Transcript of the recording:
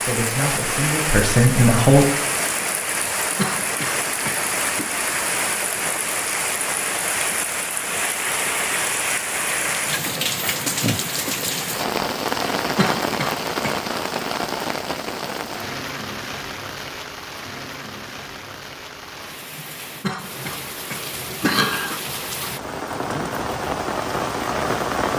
So there's not a single person in the whole...